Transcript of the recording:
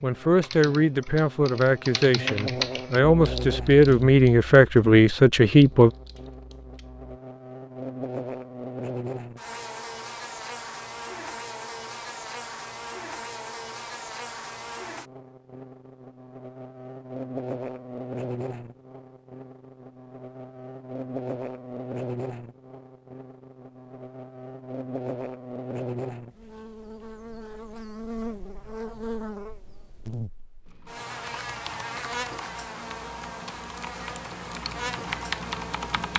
When first I read the pamphlet of accusation, I almost despaired of meeting effectively such a heap of